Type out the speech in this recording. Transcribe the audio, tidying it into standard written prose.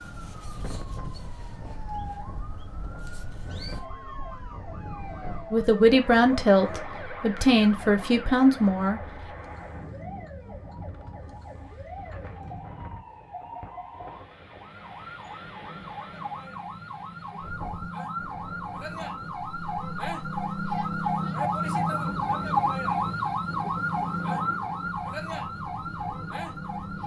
With a witty brown tilt, obtained for a few pounds more,